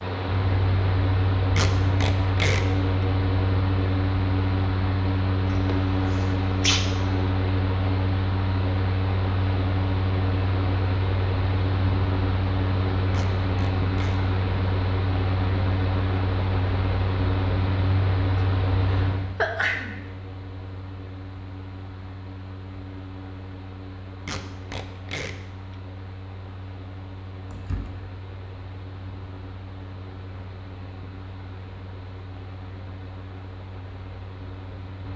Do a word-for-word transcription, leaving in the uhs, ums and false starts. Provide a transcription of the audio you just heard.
(no speech)